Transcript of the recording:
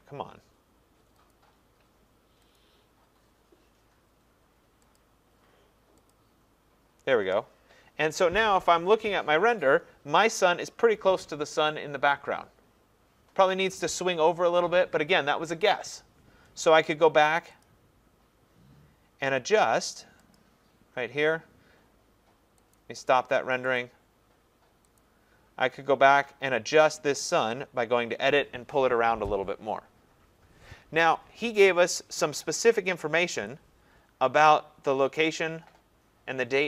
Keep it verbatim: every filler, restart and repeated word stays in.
Come on. There we go. And so now if I'm looking at my render, my sun is pretty close to the sun in the background. Probably needs to swing over a little bit, but again, that was a guess. So I could go back and adjust right here. Let me stop that rendering. I could go back and adjust this sun by going to Edit and pull it around a little bit more. Now, he gave us some specific information about the location and the date